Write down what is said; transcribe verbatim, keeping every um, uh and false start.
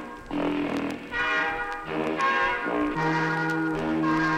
(no speech)